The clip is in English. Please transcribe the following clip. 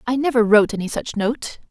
I never wrote any such note.